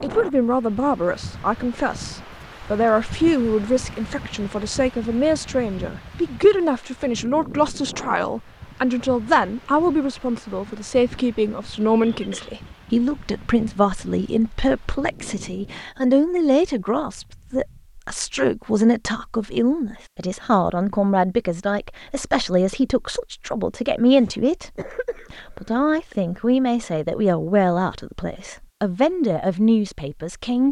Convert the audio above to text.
It would have been rather barbarous, I confess, but there are few who would risk infection for the sake of a mere stranger. Be good enough to finish Lord Gloucester's trial, and until then I will be responsible for the safekeeping of Sir Norman Kingsley. He looked at Prince Vasily in perplexity, and only later grasped that a stroke was an attack of illness. It is hard on Comrade Bickersdyke, especially as he took such trouble to get me into it. But I think we may say that we are well out of the place. A vendor of newspapers came